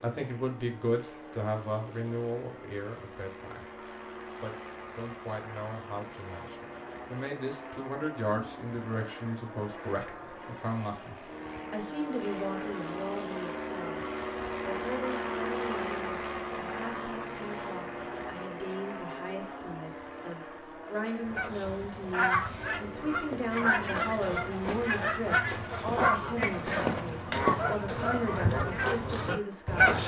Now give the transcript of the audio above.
I think it would be good to have a renewal of air at bedtime, but don't quite know how to manage this. I made this 200 yards in the direction you're supposed to correct. I found nothing. I seem to be walking along in a cloud. By holding steadily on, at 10:30, I had gained the highest summit, that's grinding the snow into me and sweeping down into the hollows in enormous drifts, all heavy with while the finer dust was sifted through the sky.